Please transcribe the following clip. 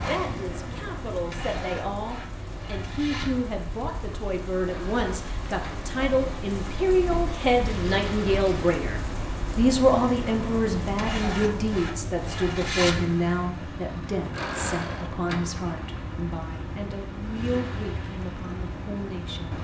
That is capital, said they all. And he who had brought the toy bird at once got the title Imperial Head Nightingale Bringer. These were all the emperor's bad and good deeds that stood before him now that death sat upon his heart. And a real grief came upon the whole nation.